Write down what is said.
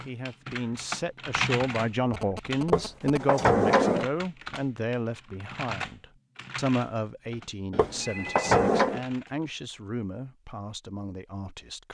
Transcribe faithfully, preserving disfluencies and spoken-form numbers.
He hath been set ashore by John Hawkins in the Gulf of Mexico, and there left behind. Summer of eighteen seventy-six, an anxious rumour passed among the artist